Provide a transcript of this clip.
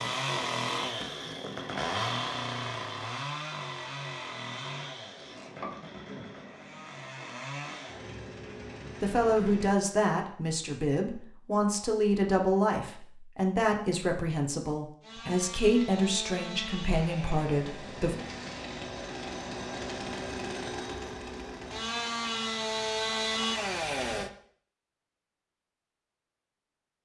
The fellow who does that, Mr. Bibb, wants to lead a double life, and that is reprehensible. As Kate and her strange companion parted,